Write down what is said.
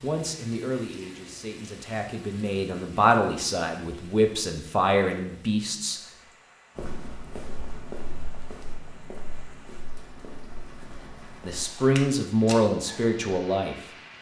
Once in the early ages, Satan's attack had been made on the bodily side with whips and fire and beasts. The springs of moral and spiritual life.